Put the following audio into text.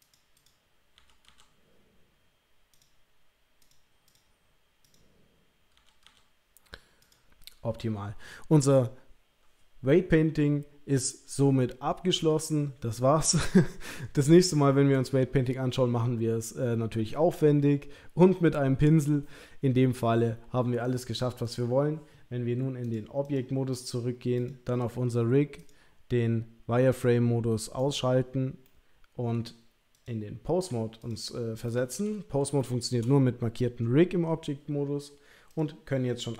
Optimal. Unser Weight Painting ist somit abgeschlossen. Das war's. Das nächste Mal, wenn wir uns Weight Painting anschauen, machen wir es natürlich aufwendig und mit einem Pinsel. In dem Falle haben wir alles geschafft, was wir wollen. Wenn wir nun in den Objektmodus zurückgehen, dann auf unser Rig den Wireframe-Modus ausschalten und in den Pose-Mode uns versetzen. Pose-Mode funktioniert nur mit markierten Rig im Object-Modus und können jetzt schon